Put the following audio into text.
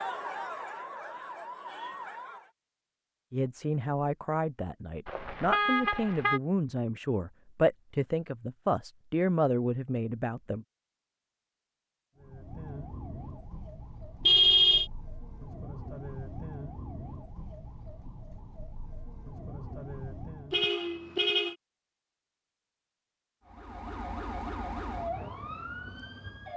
He had seen how I cried that night, not from the pain of the wounds, I am sure, but to think of the fuss dear mother would have made about them.